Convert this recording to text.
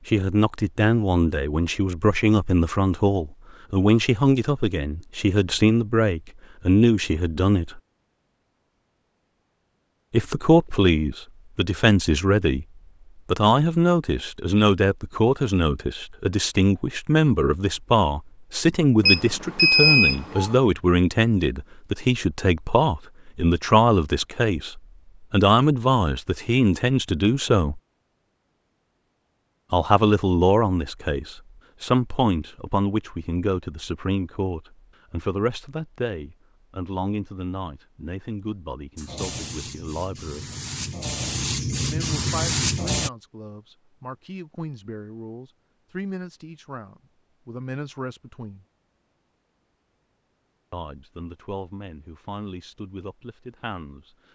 She had knocked it down one day when she was brushing up in the front hall, and when she hung it up again she had seen the break and knew she had done it. If the court please, the defence is ready, but I have noticed, as no doubt the court has noticed, a distinguished member of this bar sitting with the district attorney as though it were intended that he should take part in the trial of this case, and I am advised that he intends to do so. I'll have a little law on this case, some point upon which we can go to the Supreme Court, and for the rest of that day and long into the night, Nathan Goodbody consulted with your library. Men will fight with 3-ounce gloves. Marquis of Queensberry rules, 3 minutes to each round, with a minute's rest between. Than the 12 men who finally stood with uplifted hands